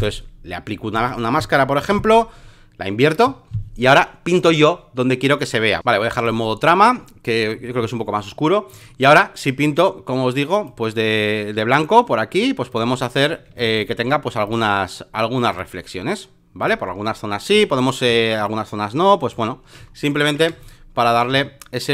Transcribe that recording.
Entonces le aplico una máscara, por ejemplo, la invierto y ahora pinto yo donde quiero que se vea. Vale, voy a dejarlo en modo trama, que yo creo que es un poco más oscuro. Y ahora si pinto, como os digo, pues de blanco por aquí, pues podemos hacer que tenga pues algunas reflexiones, ¿vale? Por algunas zonas sí, podemos algunas zonas no, pues bueno, simplemente para darle ese